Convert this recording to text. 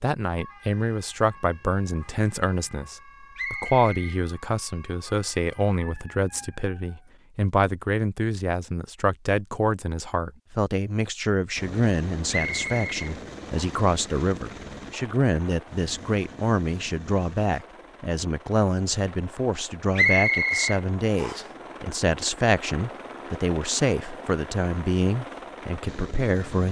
That night, Amory was struck by Burns' intense earnestness, a quality he was accustomed to associate only with the dread stupidity, and by the great enthusiasm that struck dead chords in his heart. Felt a mixture of chagrin and satisfaction as he crossed the river. Chagrin that this great army should draw back, as McClellan's had been forced to draw back at the 7 days, and satisfaction that they were safe for the time being and could prepare for a